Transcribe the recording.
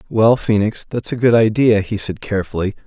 "Well, Phoenix, that's a good idea," he said carefully,